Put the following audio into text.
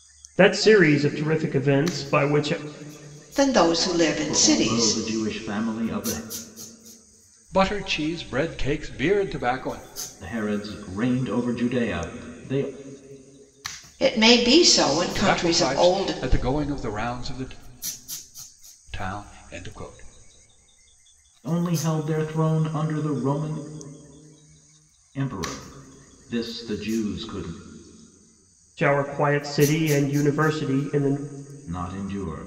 That series of terrific events by which... than those who live in cities. The Jewish family of it. Butter, cheese, bread, cakes, beer, and tobacco. The Herods reigned over Judea. It may be so in countries of old. At the going of the rounds of the town. End of quote. Only held their throne under the Roman emperor. This the Jews could. Our quiet city and university in the not endure.